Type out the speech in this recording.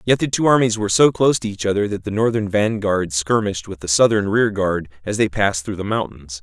Yet the two armies were so close to each other that the northern vanguard skirmished with the southern rearguard as they passed through the mountains.